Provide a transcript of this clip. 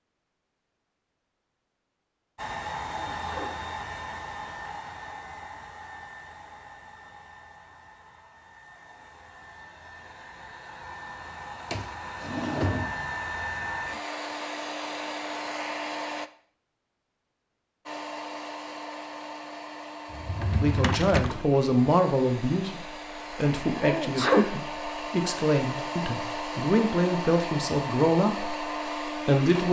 Little Giant was a marvel of beauty and full acting as Cookie, exclaimed Gwynplaine felt himself grown up, and it